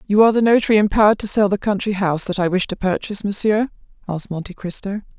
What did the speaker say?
"You are the notary empowered to sell the country house that I wish to purchase, monsieur?" asked Monte Cristo.